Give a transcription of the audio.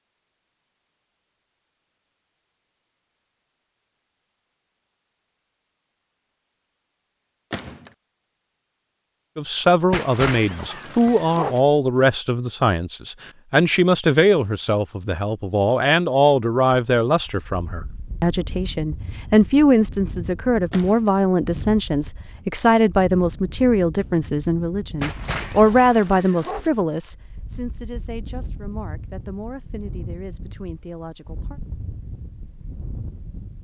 Of several other maidens, who are all the rest of the sciences, and she must avail herself of the help of all, and all derive their lustre from her. Agitation, and few instances occurred of more violent dissensions, excited by the most material differences in religion, or rather by the most frivolous, since it is a just remark that the more affinity there is between theological parties,